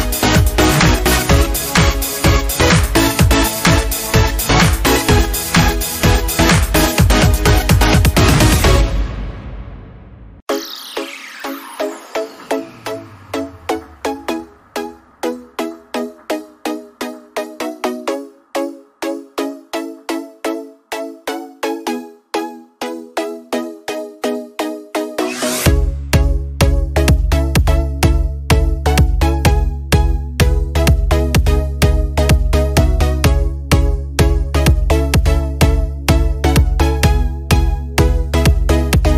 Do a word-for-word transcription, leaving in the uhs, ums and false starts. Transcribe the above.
(no speech)